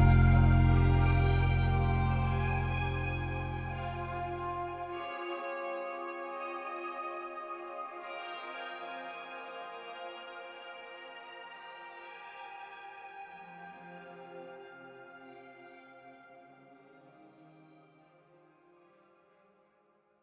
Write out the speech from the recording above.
(no speech)